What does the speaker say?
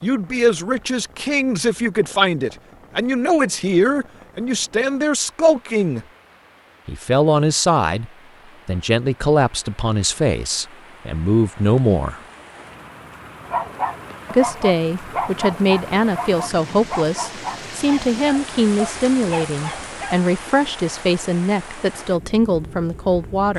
You'd be as rich as kings if you could find it. And you know it's here, and you stand there skulking." He fell on his side, then gently collapsed upon his face and moved no more. This day, which had made Anna feel so hopeless, seemed to him keenly stimulating, and refreshed his face and neck that still tingled from the cold water.